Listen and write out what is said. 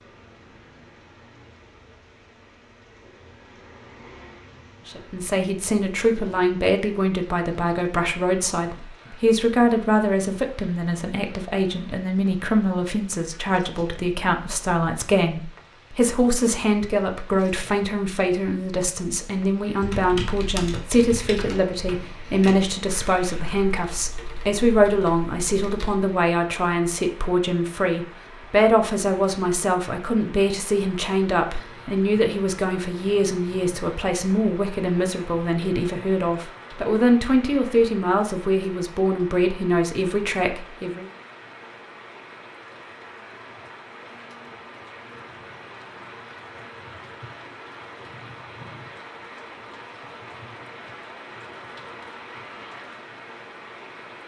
and say he'd seen a trooper lying badly wounded by the Bargo Brush roadside. He is regarded rather as a victim than as an active agent in the many criminal offences chargeable to the account of Starlight's gang. His horse's hand gallop growed fainter and fainter in the distance, and then we unbound poor Jim, set his feet at liberty, and managed to dispose of the handcuffs. As we rode along, I settled upon the way I'd try and set poor Jim free. Bad off as I was myself, I couldn't bear to see him chained up, and knew that he was going for years and years to a place more wicked and miserable than he'd ever heard of. But within 20 or 30 miles of where he was born and bred, he knows every track,